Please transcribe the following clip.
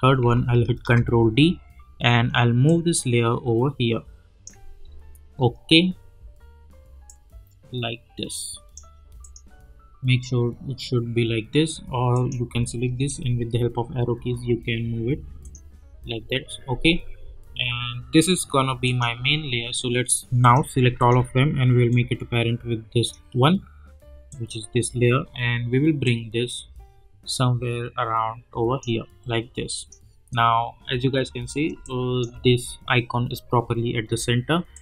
third one, I'll hit Ctrl D and I'll move this layer over here. Okay, like this. Make sure it should be like this, or you can select this and with the help of arrow keys you can move it like that. Okay, and this is gonna be my main layer. So let's now select all of them and we'll make it apparent with this one, which is this layer, and we will bring this somewhere around over here like this. Now as you guys can see, this icon is properly at the center.